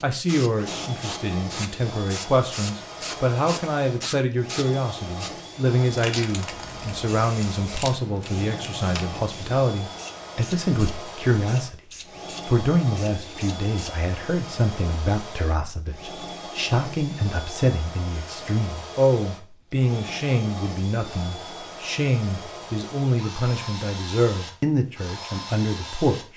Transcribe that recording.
I see you are interested in contemporary questions, but how can I have excited your curiosity, living as I do, in surroundings impossible for the exercise of hospitality? I listened with curiosity, for during the last few days I had heard something about Tarasevich, shocking and upsetting in the extreme. Oh, being ashamed would be nothing. Shame is only the punishment I deserve. In the church and under the porch,